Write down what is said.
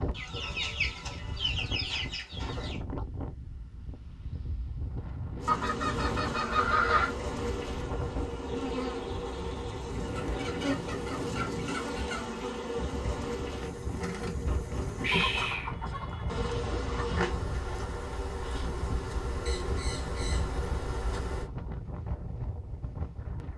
(no speech)